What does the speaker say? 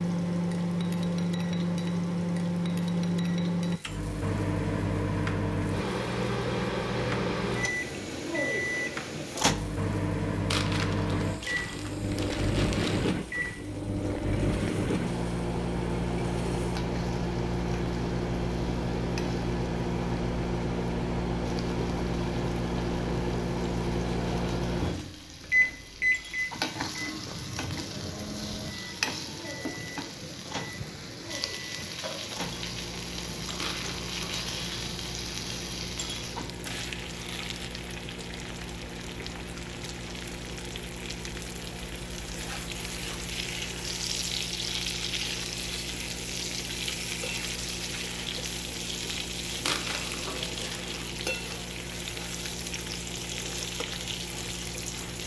(no speech)